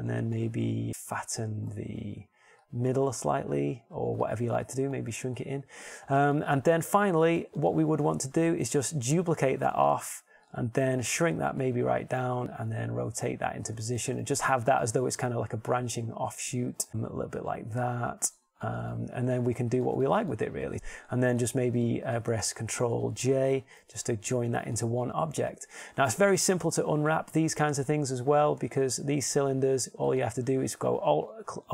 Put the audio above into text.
and then maybe fatten the middle slightly, or whatever you like to do, maybe shrink it in. And then finally, what we would want to do is just duplicate that off and then shrink that maybe right down and then rotate that into position and just have that as though it's kind of like a branching offshoot, a little bit like that. And then we can do what we like with it really. And then just maybe press Ctrl J just to join that into one object. Now it's very simple to unwrap these kinds of things as well, because these cylinders, all you have to do is go